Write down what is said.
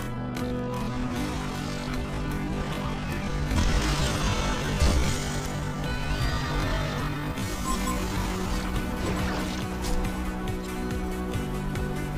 (no speech)